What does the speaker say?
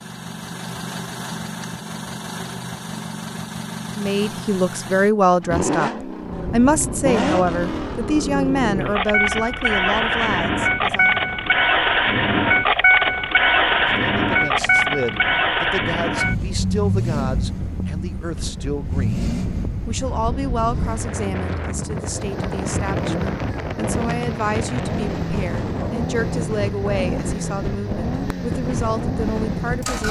Maid, he looks very well dressed up. I must say, however, that these young men are about as likely a lot of lads as Stand up against Slid, let the gods be still the gods, and the earth still green. We shall all be well cross-examined as to the state of the establishment, and so I advise you to be prepared. And jerked his leg away as he saw the movement, with the result that only part of his